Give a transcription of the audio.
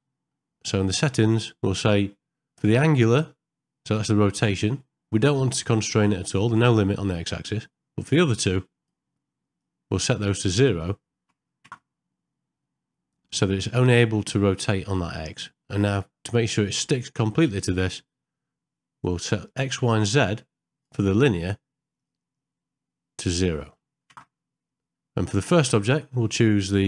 So in the settings, we'll say for the angular, so that's the rotation, we don't want to constrain it at all. There's no limit on the x-axis. But for the other two, we'll set those to 0 so that it's only able to rotate on that x. And now to make sure it sticks completely to this, we'll set x, y, and z for the linear to 0. And for the first object, we'll choose the